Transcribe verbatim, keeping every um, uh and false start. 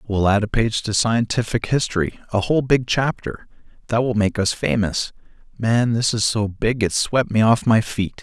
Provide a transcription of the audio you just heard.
We'll add a page to scientific history, a whole big chapter. That will make us famous. Man, this is so big it swept me off my feet.